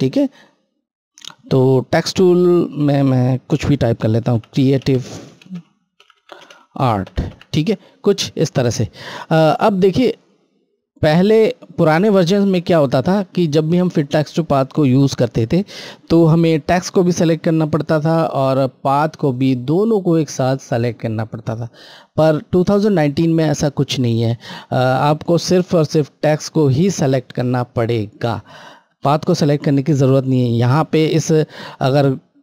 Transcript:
ठीक है। तो टेक्स्ट टूल में मैं कुछ भी टाइप कर लेता हूँ, क्रिएटिव आर्ट, ठीक है, कुछ इस तरह से। अब देखिए पहले पुराने वर्जन में क्या होता था कि जब भी हम फिट टेक्स्ट टू पाथ को यूज़ करते थे तो हमें टेक्स्ट को भी सेलेक्ट करना पड़ता था और पाथ को भी, दोनों को एक साथ सेलेक्ट करना पड़ता था। पर 2019 में ऐसा कुछ नहीं है, आपको सिर्फ और सिर्फ टेक्स्ट को ही सेलेक्ट करना पड़ेगा, पाथ को सेलेक्ट करने की ज़रूरत नहीं है। यहाँ पे इस अगर